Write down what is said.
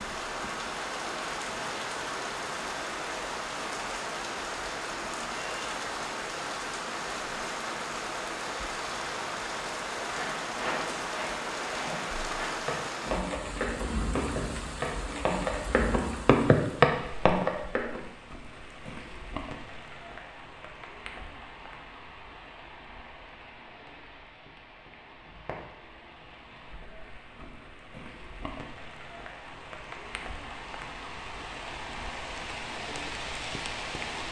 (no speech)